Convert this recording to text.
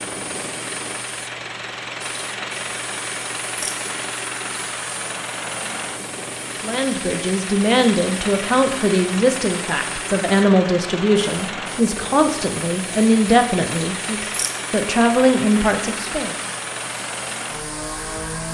Land bridges demanded to account for the existing facts of animal distribution is constantly and indefinitely but traveling in parts of space.